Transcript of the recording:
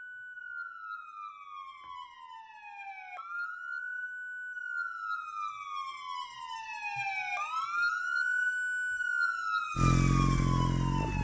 (no speech)